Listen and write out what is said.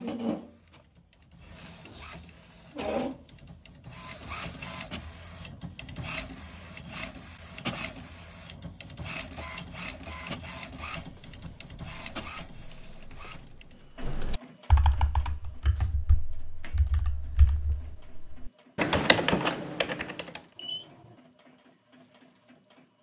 (no speech)